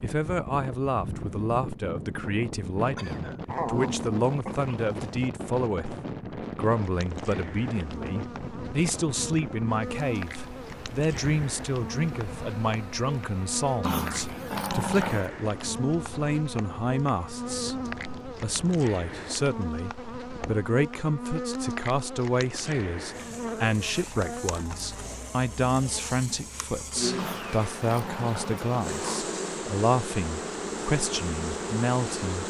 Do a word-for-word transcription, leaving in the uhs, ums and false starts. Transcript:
If ever I have laughed with the laughter of the creative lightning, to which the long thunder of the deed followeth, grumbling but obediently, they still sleep in my cave, their dream still drinketh at my drunken psalms, to flicker like small flames on high masts, a small light certainly, but a great comfort to cast away sailors and shipwrecked ones. I dance frantic foots, doth thou cast a glance, a laughing, questioning, melting